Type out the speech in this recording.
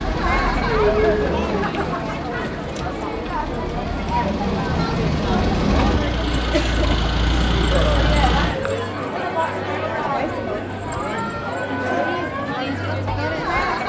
(no speech)